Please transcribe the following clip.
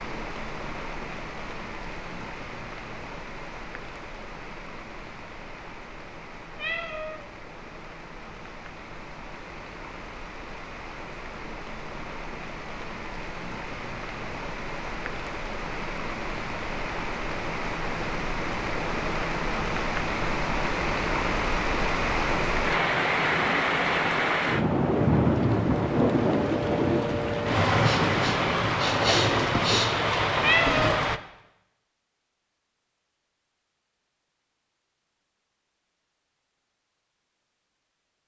(no speech)